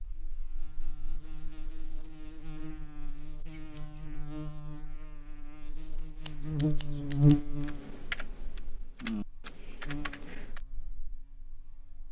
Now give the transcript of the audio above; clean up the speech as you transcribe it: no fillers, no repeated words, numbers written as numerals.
Mm.